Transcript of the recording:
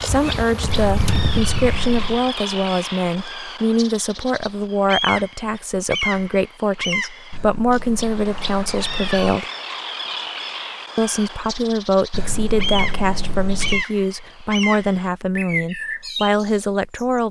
Some urged the conscription of wealth as well as men, meaning the support of the war out of taxes upon great fortunes, but more conservative counsels prevailed. Wilson's popular vote exceeded that cast for Mr. Hughes by more than 500,000, while his electoral